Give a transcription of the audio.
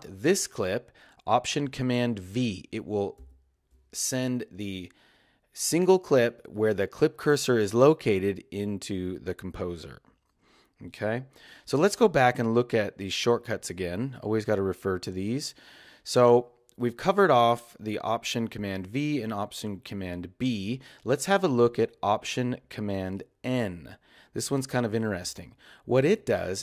this clip, Option Command V. It will send the single clip where the clip cursor is located into the composer. Okay, so let's go back and look at these shortcuts again. Always got to refer to these. So we've covered off the Option Command V and Option Command B. Let's have a look at Option Command N. This one's kind of interesting. What it does